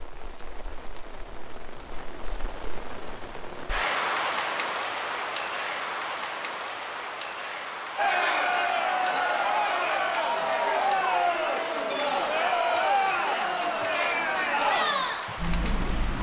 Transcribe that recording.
(no speech)